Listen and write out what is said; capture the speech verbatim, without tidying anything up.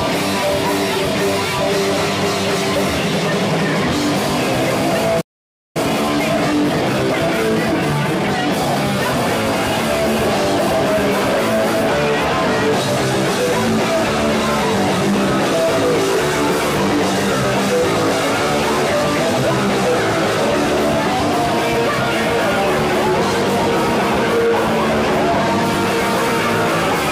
(no speech)